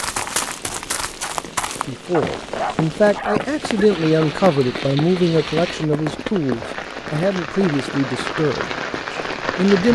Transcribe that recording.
before. In fact, I accidentally uncovered it by moving a collection of his tools I hadn't previously disturbed. In the